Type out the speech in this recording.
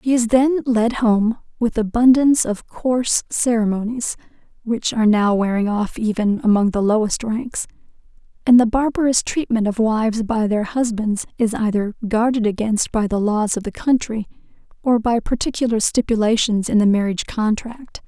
He is then led home with abundance of coarse ceremonies, which are now wearing off even among the lowest ranks, and the barbarous treatment of wives by their husbands is either guarded against by the laws of the country or by particular stipulations in the marriage contract.